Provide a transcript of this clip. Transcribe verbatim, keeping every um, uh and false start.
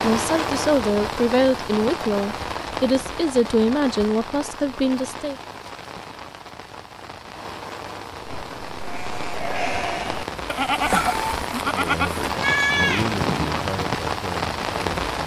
When some disorder prevailed in Wicklow, it is easy to imagine what must have been the state.